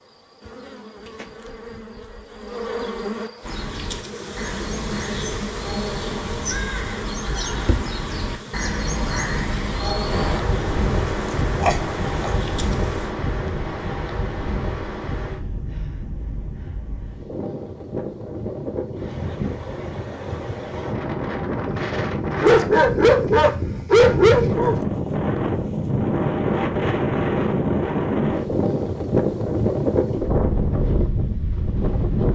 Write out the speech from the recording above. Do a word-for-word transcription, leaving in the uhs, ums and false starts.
(no speech)